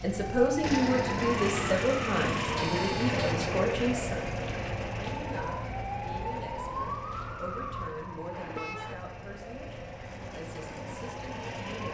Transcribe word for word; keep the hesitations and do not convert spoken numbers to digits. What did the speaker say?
And supposing you were to do this several times under the heat of a scorching sun, can you not, being an expert, overturn more than one stout personage, as his consistent routine